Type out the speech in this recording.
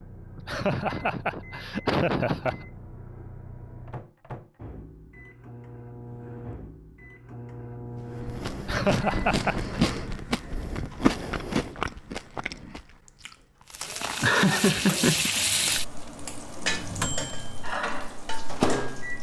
(no speech)